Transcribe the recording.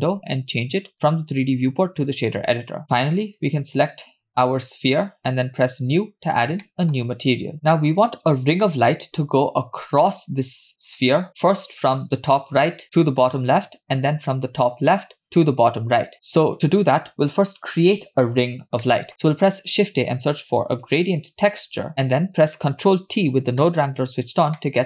window and change it from the 3D viewport to the shader editor. Finally, we can select our sphere and then press new to add in a new material. Now we want a ring of light to go across this sphere, first from the top right to the bottom left, and then from the top left to the bottom right. So to do that, we'll first create a ring of light. So we'll press Shift A and search for a gradient texture, and then press Ctrl T with the node wrangler switched on to get